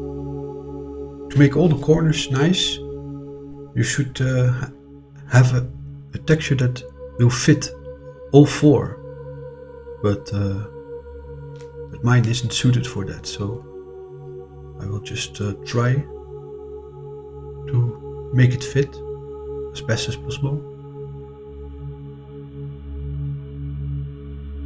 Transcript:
To make all the corners nice, you should have a texture that will fit all four, but mine isn't suited for that, so I will just try to make it fit as best as possible.